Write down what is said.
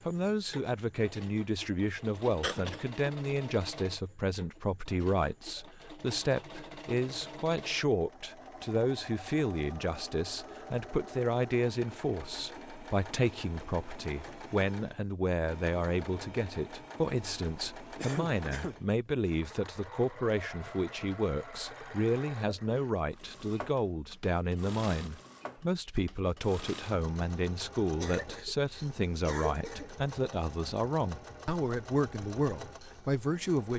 From those who advocate a new distribution of wealth and condemn the injustice of present property rights, the step is quite short to those who feel the injustice and put their ideas in force by taking property when and where they are able to get it. For instance, a miner may believe that the corporation for which he works really has no right to the gold down in the mine. Most people are taught at home and in school that certain things are right and that others are wrong. Now we're at work in the world, by virtue of which